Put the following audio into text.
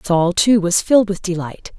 All too was filled with delight.